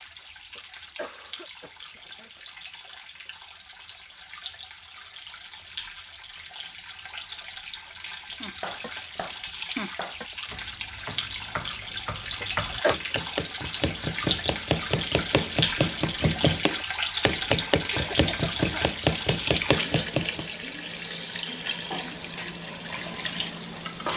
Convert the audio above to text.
(no speech)